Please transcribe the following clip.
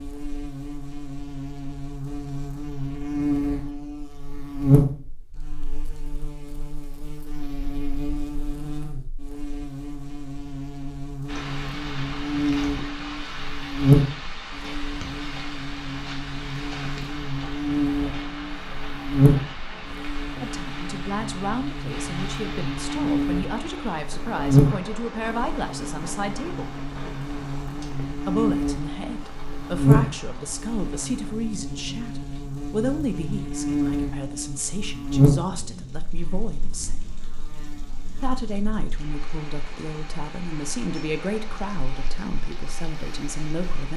Round the place in which he had been installed when he uttered a cry of surprise and pointed to a pair of eyeglasses on a side table. A bullet in the head, a fracture of the skull, the seat of reason shattered. With only these can I compare the sensation which exhausted and left me void of sense. Saturday night when we pulled up at the old tavern, and there seemed to be a great crowd of town people celebrating some local event.